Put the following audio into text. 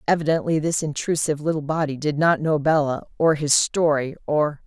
Evidently, this intrusive little body did not know Bella or his story or